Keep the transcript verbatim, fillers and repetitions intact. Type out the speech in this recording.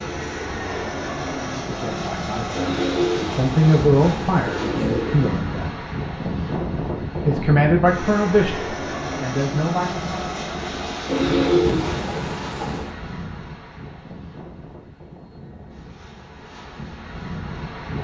Something the world fires. It's commanded by Colonel Bishop, and there's no lack of